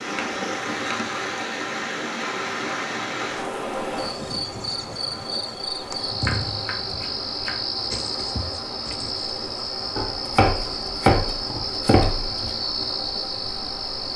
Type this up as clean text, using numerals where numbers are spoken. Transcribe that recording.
(no speech)